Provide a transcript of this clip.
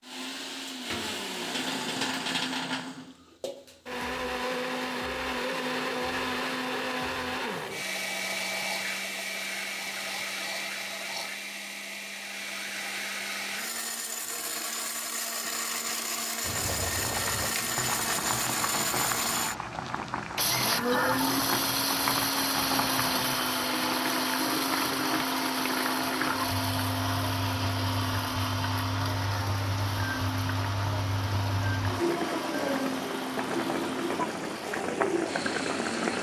(no speech)